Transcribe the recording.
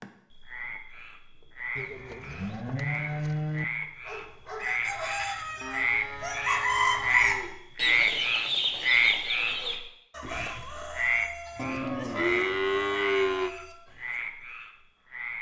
(no speech)